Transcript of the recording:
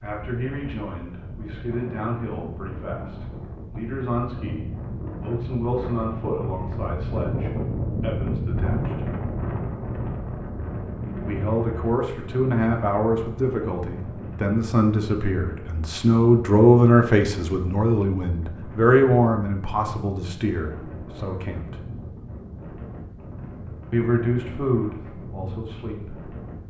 After he rejoined, we skidded downhill pretty fast. Leaders on ski, Oates and Wilson on foot alongside sledge, Evans detached. We held a course for 2.5 hours with difficulty. Then the sun disappeared, and snow drove in our faces with northerly wind, very warm and impossible to steer, so camped. We've reduced food, also sleep.